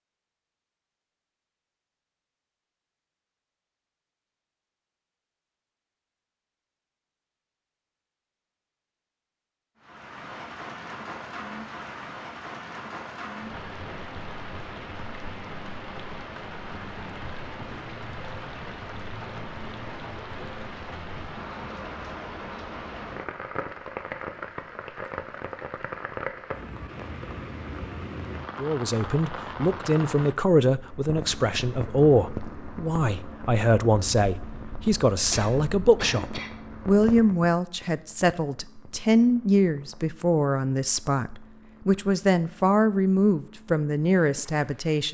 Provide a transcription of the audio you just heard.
The door was opened, looked in from the corridor with an expression of awe. "Why," I heard one say, "he's got a cell like a bookshop." William Welch had settled 10 years before on this spot, which was then far removed from the nearest habitation.